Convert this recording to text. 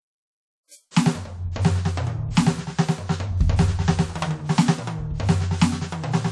(no speech)